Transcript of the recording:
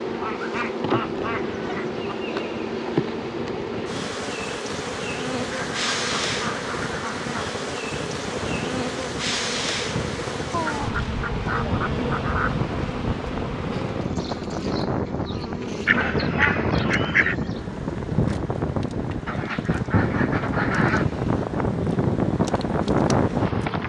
(no speech)